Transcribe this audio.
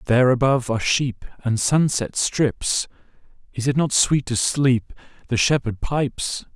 There above are sheep and sunset strips. Is it not sweet to sleep? The shepherd pipes.